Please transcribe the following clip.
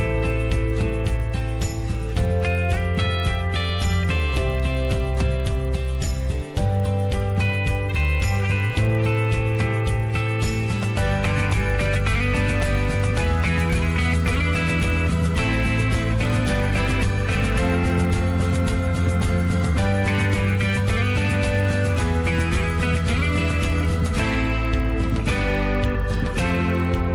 (no speech)